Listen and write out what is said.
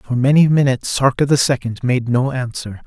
For many minutes Sarka II made no answer.